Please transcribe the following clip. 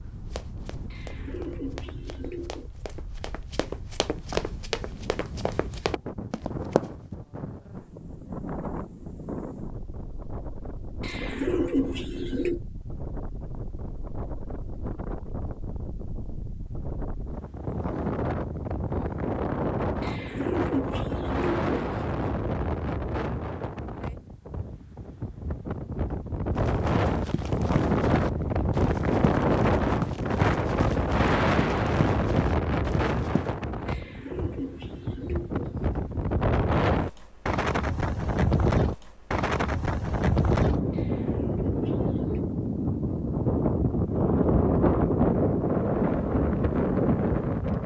(no speech)